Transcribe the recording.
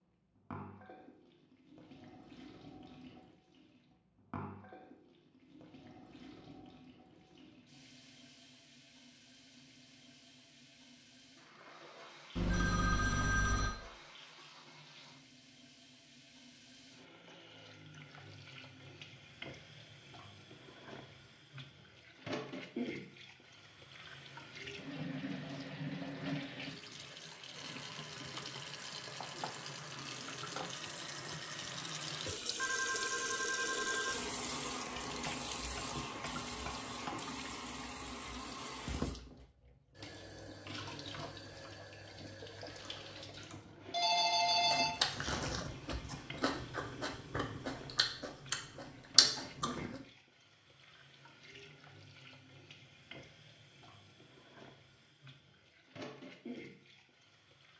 (no speech)